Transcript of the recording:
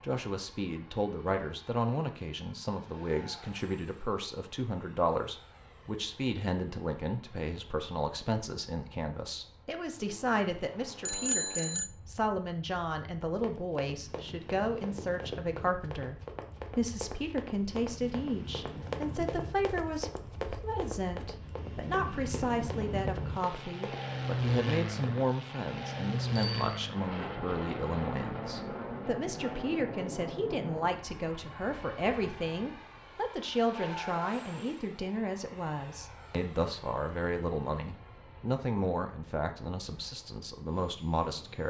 Joshua Speed told the writers that on one occasion some of the Whigs contributed a purse of $200, which Speed handed to Lincoln to pay his personal expenses in the canvass. It was decided that Mr. Peterkin, Solomon John, and the little boys should go in search of a carpenter. Mrs. Peterkin tasted each, and said the flavor was pleasant, but not precisely that of coffee. But he had made some warm friends, and this meant much among the early Illinoisans. But Mr. Peterkin said he didn't like to go to her for everything. Let the children try and eat their dinner as it was. Made thus far very little money, nothing more, in fact, than a subsistence of the most modest character.